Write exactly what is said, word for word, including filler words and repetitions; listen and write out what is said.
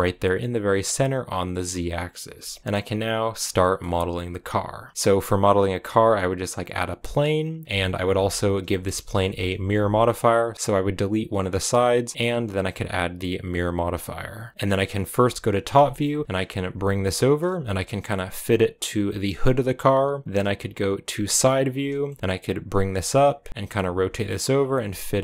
right there in the very center on the z-axis. And I can now start modeling the car. So for modeling a car, I would just like add a plane, and I would also give this plane a mirror modifier. So I would delete one of the sides, and then I could add the mirror modifier. And then I can first go to top view, and I can bring this over, and I can kind of fit it to the hood of the car. Then I could go to side view, and I could bring this up and kind of rotate this over and fit